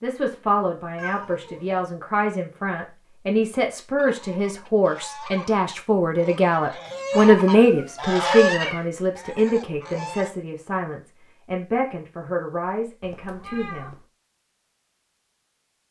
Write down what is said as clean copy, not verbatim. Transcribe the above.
This was followed by an outburst of yells and cries in front, and he set spurs to his horse and dashed forward at a gallop. One of the natives put his finger upon his lips to indicate the necessity of silence, and beckoned for her to rise and come to him.